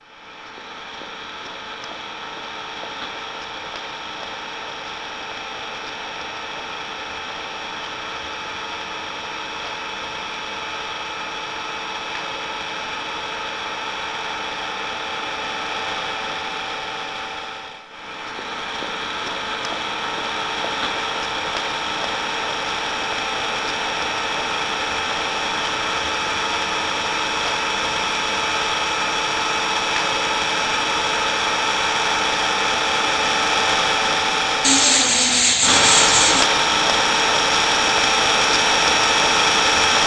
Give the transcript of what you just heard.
(no speech)